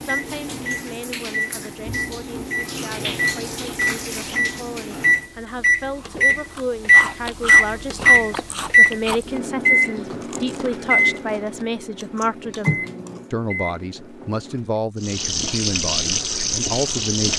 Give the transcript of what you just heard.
Sometimes these men and women have a dress audience which gather quite outside the Russian colony and have filled to overflowing Chicago's largest halls with American citizens deeply touched by this message of martyrdom. External bodies must involve the nature of human bodies and also the nature